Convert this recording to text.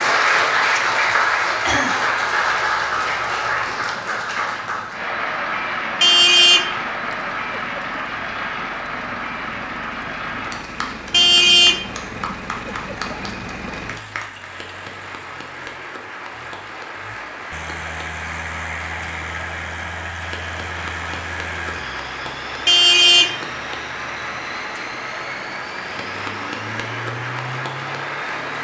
(no speech)